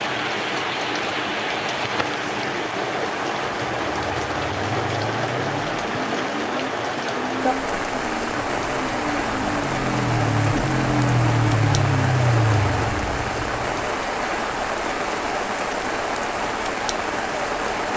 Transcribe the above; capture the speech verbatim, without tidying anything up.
(no speech)